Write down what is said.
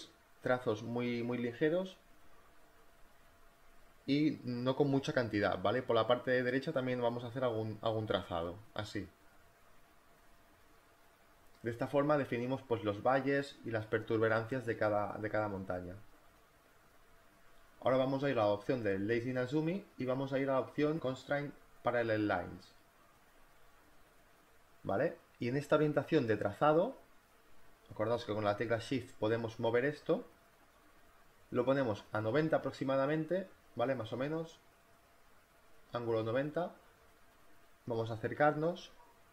trazos muy ligeros y no con mucha cantidad, ¿vale? Por la parte de derecha también vamos a hacer algún trazado, así. De esta forma definimos pues los valles y las perturberancias de cada montaña. Ahora vamos a ir a la opción de Lazy Azumi y vamos a ir a la opción Constraint Parallel Lines, ¿vale? Y en esta orientación de trazado, acordaos que con la tecla Shift podemos mover esto, lo ponemos a 90 aproximadamente, ¿vale? Más o menos, ángulo 90, vamos a acercarnos